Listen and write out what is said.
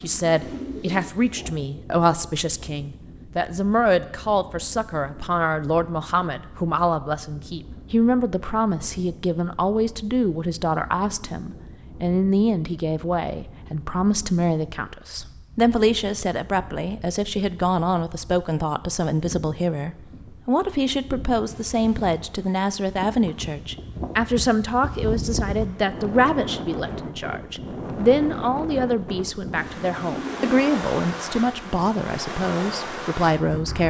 He said, "It hath reached me, O auspicious king, that Zumurrud called for succor upon our Lord Mohammed, whom Allah bless and keep." He remembered the promise he had given always to do what his daughter asked him, and in the end he gave way, and promised to marry the Countess. Then Felicia said abruptly, as if she had gone on with a spoken thought to some invisible hearer, "What if he should propose the same pledge to the Nazareth Avenue Church?" After some talk, it was decided that the rabbit should be left in charge. Then all the other beasts went back to their home. "Agreeable, and it's too much bother, I suppose," replied Rose carelessly.